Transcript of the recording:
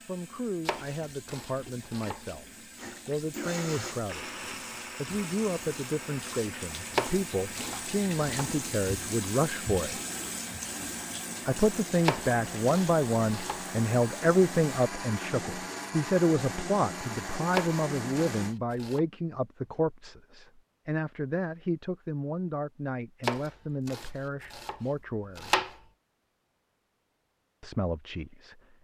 From crew, I had the compartment to myself, though the train was crowded. As we drew up at the different stations, the people, seeing my empty carriage, would rush for it. I put the things back one by one and held everything up and shook it. He said it was a plot to deprive him of his living by waking up the corpses. And after that, he took them one dark night and left them in the parish mortuary. The smell of cheese.